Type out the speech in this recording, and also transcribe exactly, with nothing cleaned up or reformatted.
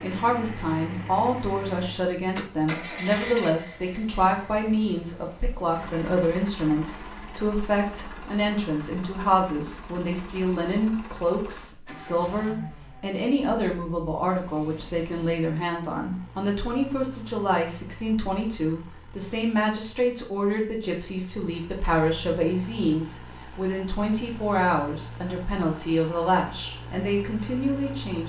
In harvest time, all doors are shut against them. Nevertheless, they contrive by means of picklocks and other instruments to effect an entrance into houses when they steal linen, cloaks, silver, and any other movable article which they can lay their hands on. On the twenty-first of July, sixteen twenty-two, the same magistrates ordered the gypsies to leave the parish of Azines within twenty-four hours under penalty of the lash, and they continually changed